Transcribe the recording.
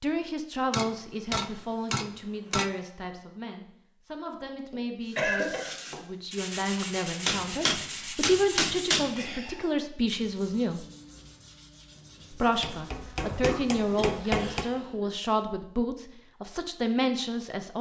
During his travels, it has befallen him to meet various types of men. Some of them it may be types which you and I have never encountered, but even to Chichikov this particular species was new. Proshka, a 13-year-old youngster who was shod with boots of such dimensions as